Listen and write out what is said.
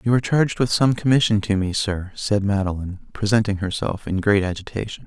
"You are charged with some commission to me, sir," said Madeline, presenting herself in great agitation.